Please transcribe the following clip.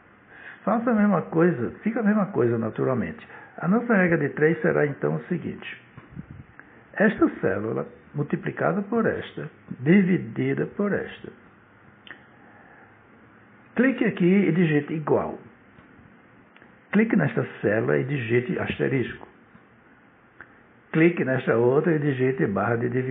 Faça a mesma coisa, fica a mesma coisa naturalmente. A nossa regra de 3 será então o seguinte. Esta célula multiplicada por esta, dividida por esta. Clique aqui e digite igual. Clique nesta célula e digite asterisco. Clique nesta outra e digite barra de divisão.